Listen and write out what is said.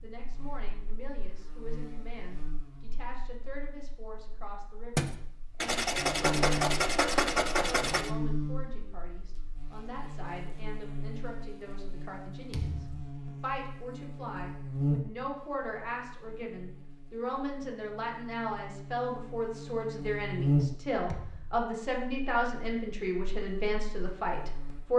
The next morning, Emilius, who was in command, detached a third of his force across the river and the Roman foraging parties on that side and of interrupting those of the Carthaginians. Fight or to fly, with no quarter asked or given, the Romans and their Latin allies fell before the swords of their enemies, till, of the 70,000 infantry which had advanced to the fight,